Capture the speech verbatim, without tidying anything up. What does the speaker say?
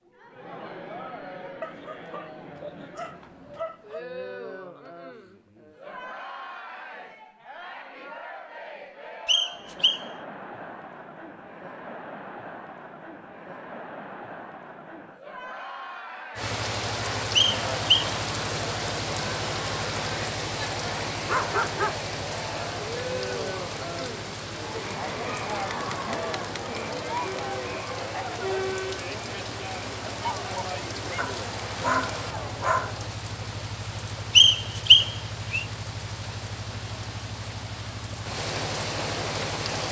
Boo. Mm-mm.